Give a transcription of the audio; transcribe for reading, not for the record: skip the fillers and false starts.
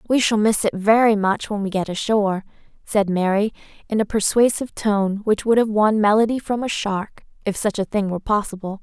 "We shall miss it very much when we get ashore," said Mary, in a persuasive tone which would have won Melody from a shark, if such a thing were possible.